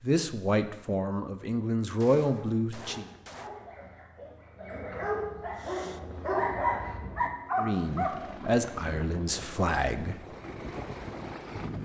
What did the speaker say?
This white form of England's royal blue cheek green as Ireland's flag.